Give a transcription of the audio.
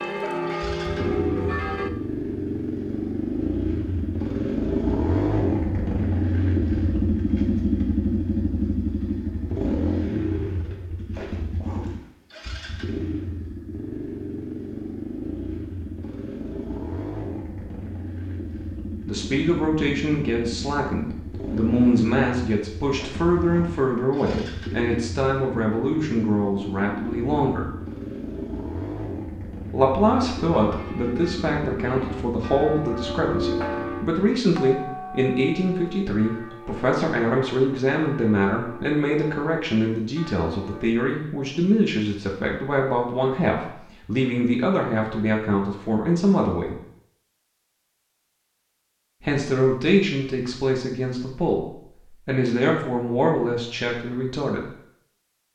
The speed of rotation gets slackened. The moon's mass gets pushed further and further away, and its time of revolution grows rapidly longer. Laplace thought that this fact accounted for the whole of the discrepancy, but recently, in 1853, Professor Adams re-examined the matter and made a correction in the details of the theory which diminishes its effect by about 1/2, leaving the other half to be accounted for in some other way. Hence the rotation takes place against the pole, and is therefore more or less checked and retarded.